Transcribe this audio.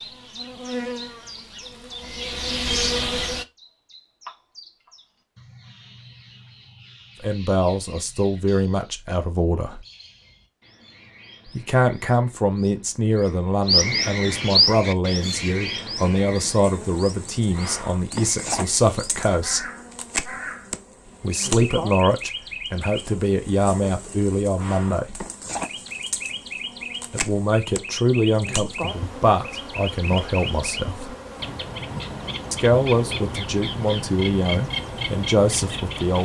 And bowels are still very much out of order. You can't come from thence nearer than London unless my brother lands you on the other side of the River Thames on the Essex or Suffolk coast. We sleep at Norwich and hope to be at Yarmouth early on Monday. It will make it truly uncomfortable, but I cannot help myself. Scal lives with the Duke Monteileo and Joseph with the old